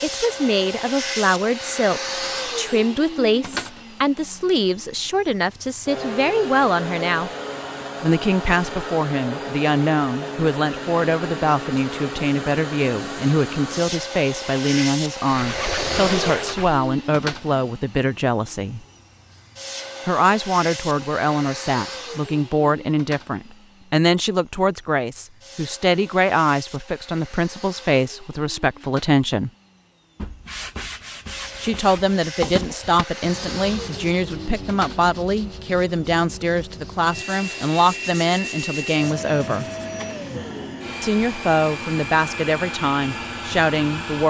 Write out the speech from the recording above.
It was made of a flowered silk, trimmed with lace, and the sleeves short enough to sit very well on her now. When the king passed before him, the unknown, who had leant forward over the balcony to obtain a better view, and who had concealed his face by leaning on his arm, felt his heart swell and overflow with a bitter jealousy. Her eyes wandered toward where Elinor sat, looking bored and indifferent, and then she looked towards Grace, whose steady gray eyes were fixed on the principal's face with respectful attention. She told them that if they didn't stop it instantly, the juniors would pick them up bodily, carry them downstairs to the classroom, and lock them in until the game was over. Senior Foe from the basket every time, shouting the word